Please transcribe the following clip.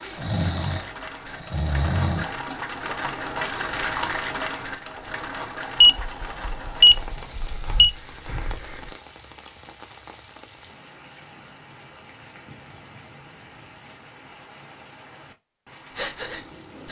(no speech)